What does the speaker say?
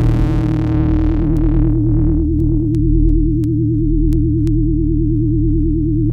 (no speech)